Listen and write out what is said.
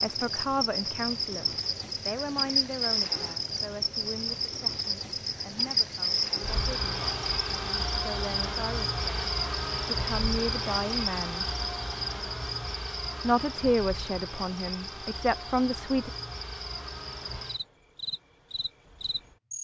As for Carver and Councillor, they were minding their own affairs so as to win the succession, and never found it in their business, at least so long as I was there, to come near the dying man. Not a tear was shed upon him, except from the sweet